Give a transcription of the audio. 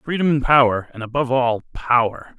Freedom and power, and above all, power.